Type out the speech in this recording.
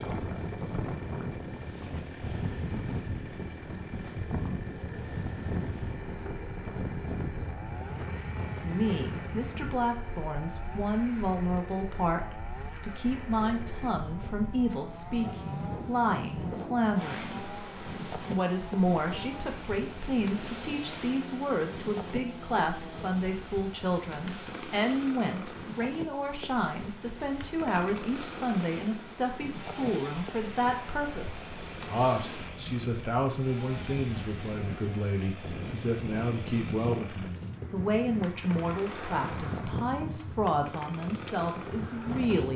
To me Mr. Blackthorn's one vulnerable part, to keep my tongue from evil speaking, lying, and slandering. What is more, she took great pains to teach these words to a big class of Sunday school children, and went, rain or shine, to spend 2 hours each Sunday in a stuffy schoolroom for that purpose. "Ah, she's 1,000 and 1 things," replied the good lady, as if now to keep well with him. The way in which mortals practice pious frauds on themselves is really